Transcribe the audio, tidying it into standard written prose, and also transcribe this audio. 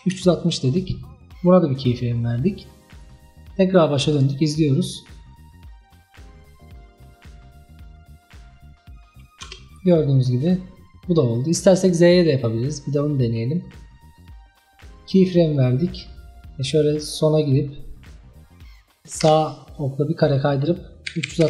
360 dedik. Buna da bir keyframe verdik. Tekrar başa döndük. İzliyoruz. Gördüğünüz gibi bu da oldu. İstersek Z'ye de yapabiliriz. Bir de onu deneyelim. Keyframe verdik. Şöyle sona gidip sağ okla bir kare kaydırıp 360